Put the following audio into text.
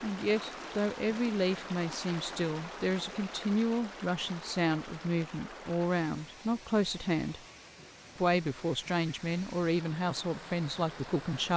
And yet, though every leaf may seem still, there is a continual rushing sound of movement all round, not close at hand, way before strange men or even household friends like the cook and